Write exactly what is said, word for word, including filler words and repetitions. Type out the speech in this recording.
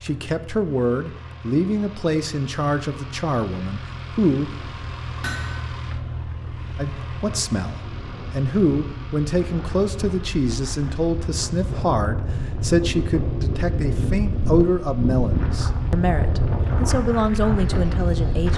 She kept her word, leaving the place in charge of the charwoman, who... I, what smell? And who, when taken close to the cheeses and told to sniff hard, said she could detect a faint odor of melons. Merit, and so belongs only to intelligent agents.